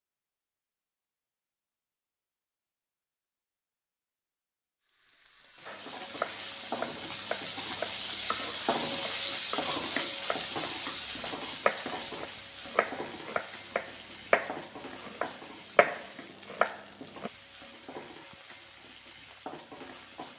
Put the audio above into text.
(no speech)